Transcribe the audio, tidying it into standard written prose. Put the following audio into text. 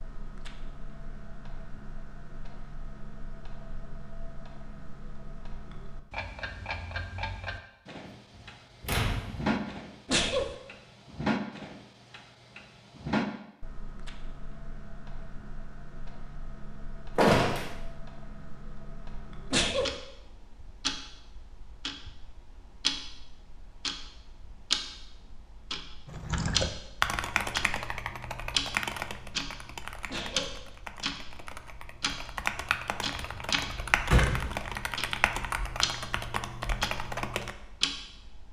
(no speech)